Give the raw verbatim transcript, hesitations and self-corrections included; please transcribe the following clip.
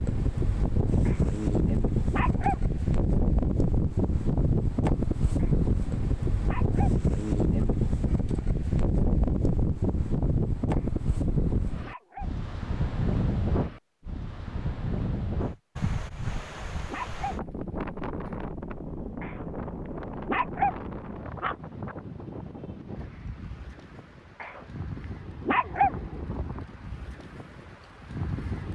(no speech)